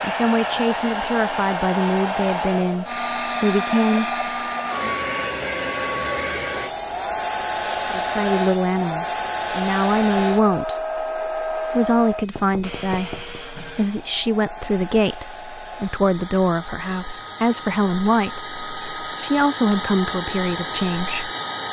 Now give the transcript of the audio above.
in some way chastened and purified by the mood they had been in. Maybe Ken. Excited little animals. And now I know you won't, was all he could find to say, as she went through the gate and toward the door of her house. As for Helen White, she also had come to a period of change.